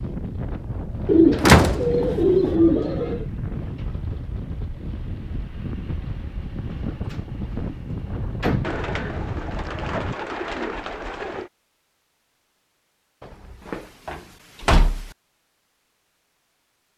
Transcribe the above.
(no speech)